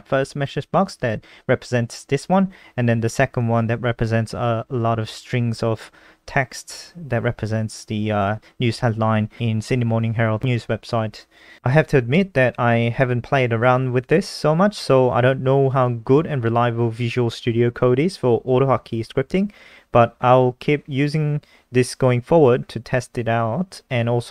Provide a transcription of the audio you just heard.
first message box that represents this one, and then the second one that represents a lot of strings of text that represents the news headline in Sydney Morning Herald news website. I have to admit that I haven't played around with this so much, so I don't know how good and reliable Visual Studio Code is for AutoHotkey scripting, but I'll keep using this going forward to test it out and also